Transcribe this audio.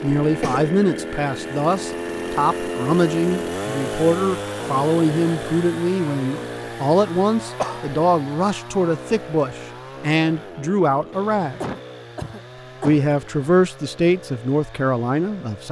Nearly 5 minutes passed thus, Top rummaging, the reporter following him prudently, when all at once the dog rushed toward a thick bush and drew out a rag. We have traversed the states of North Carolina, of